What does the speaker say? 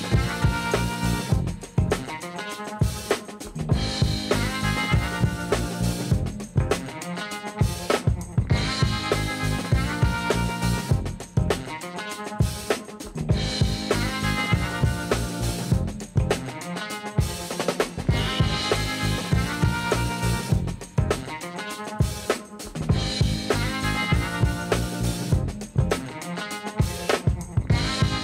(no speech)